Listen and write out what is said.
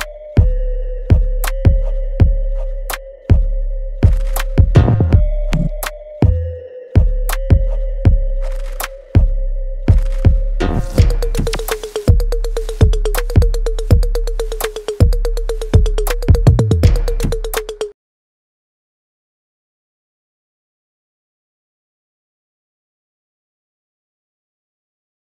(no speech)